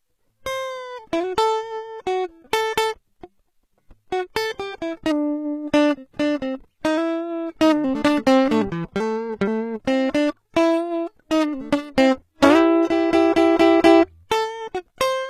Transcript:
(no speech)